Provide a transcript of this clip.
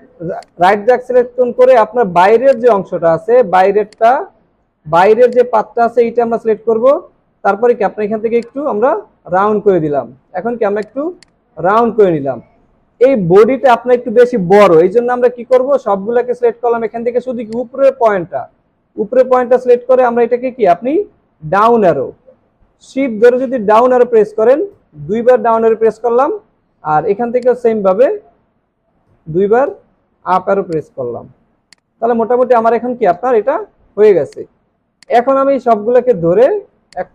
Right Jack selection করে আপনার বাইরের যে অংশটা আছে, বাইরের যে পাতটা আছে এইটা আমরা সিলেক্ট করব। তারপরে কি আপনার এখান থেকে একটু আমরা রাউন্ড করে দিলাম। এখন কি আমরা একটু রাউন্ড করে নিলাম। এই বডিটা আপনার একটু বেশি বড়, এই জন্য আমরা কি করব, সবগুলোকে সিলেক্ট করলাম। এখান থেকে শুধু কি উপরের পয়েন্টটা সিলেক্ট করে আমরা এটাকে কি আপনি ডাউন অ্যারো শিফট ধরে যদি ডাউন অ্যারো প্রেস করেন, 2 বার ডাউন অ্যারো প্রেস করলাম, আর এখান থেকে সেম ভাবে 2 বার আপ অ্যারো প্রেস করলাম। তাহলে মোটামুটি আমার এখন কি আপনার এটা হয়ে গেছে। এখন আমি সবগুলোকে ধরে